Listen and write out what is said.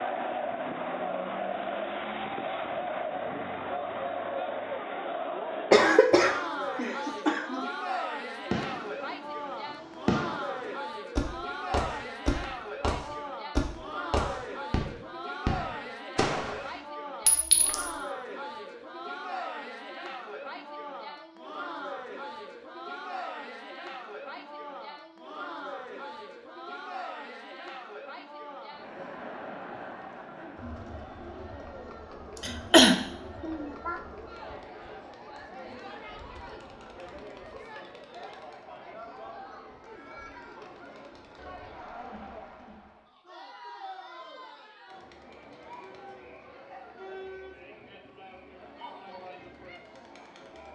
(no speech)